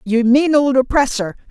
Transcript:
You mean old oppressor,